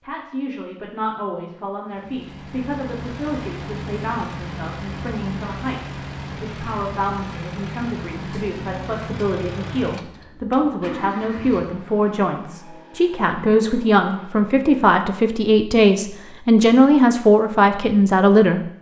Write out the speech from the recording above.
Cats usually, but not always, fall on their feet because of the facility with which they balance themselves in springing from a height. This power of balancing is in some degree produced by the flexibility of the heel, the bones of which have no fewer than 4 joints. Cheat cat goes with young from 55 to 58 days and generally has 4 or 5 kittens at a litter.